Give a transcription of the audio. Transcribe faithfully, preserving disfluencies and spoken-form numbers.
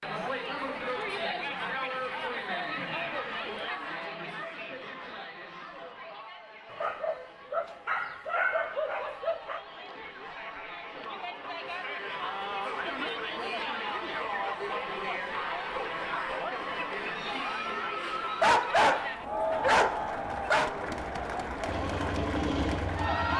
(no speech)